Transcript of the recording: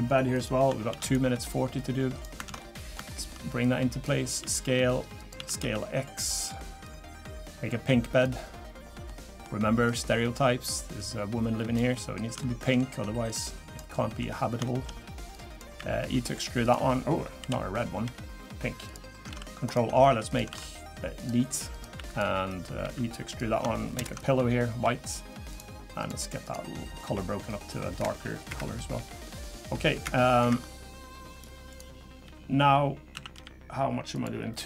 bad here as well. We've got 2 minutes 40 to do. Let's bring that into place. Scale X. Make a pink bed. Remember stereotypes. There's a woman living here, so it needs to be pink, otherwise it can't be habitable. E to extrude that one. Oh, not a red one. Pink. Control R, let's make neat. And E to extrude that one. Make a pillow here, white. And let's get that color broken up to a darker color as well. Okay, now how much am I doing?